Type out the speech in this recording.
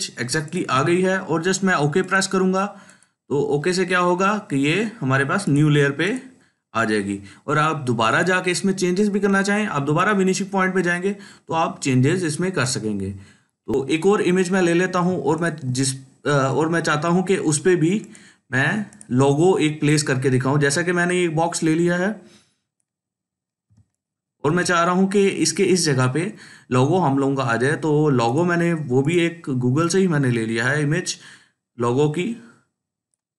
Exactly आ गई है और जस्ट मैं ओके प्रेस करूँगा तो ओके से क्या होगा कि ये हमारे पास न्यू लेयर पे आ जाएगी। और आप दोबारा जाके इसमें चेंजेस भी करना चाहें, आप दोबारा विनिशिंग पॉइंट पे जाएंगे तो आप चेंजेस इसमें कर सकेंगे। तो एक और इमेज मैं ले लेता हूँ और मैं चाहता हूँ कि उस पर भी मैं लोगो एक प्लेस करके दिखाऊं। जैसा कि मैंने एक बॉक्स ले लिया है और मैं चाह रहा हूं कि इसके इस जगह पे लोगो हम लोगों का आ जाए। तो लोगो मैंने वो भी एक गूगल से ही मैंने ले लिया है इमेज लोगो की।